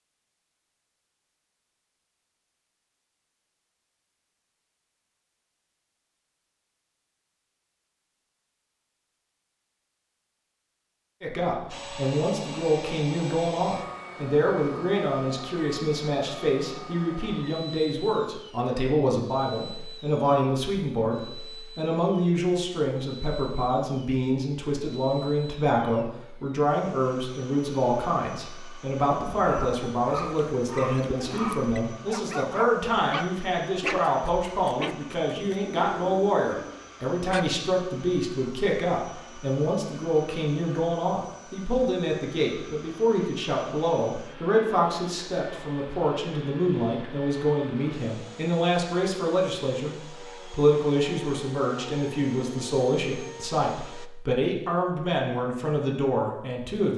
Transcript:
Pick up, and once the girl Cain knew going on, and there, with a grin on his curious mismatched face, he repeated young Day's words. On the table was a Bible, and a volume of Swedenborg, and among the usual strings of pepper pods and beans and twisted long green tobacco were drying herbs and roots of all kinds, and about the fireplace were bottles of liquids that had been steamed from them. This is the third time you've had this trial postponed because you ain't got no lawyer. Every time he struck, the beast would kick up, and once the girl came near going on. He pulled in at the gate, but before he could shout below, the Red Fox had stepped from the porch into the moonlight and was going to meet him. In the last race for legislature, political issues were submerged and the feud was the sole issue in sight. But 8 armed men were in front of the door, and 2 of